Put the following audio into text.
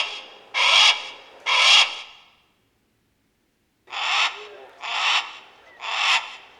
(no speech)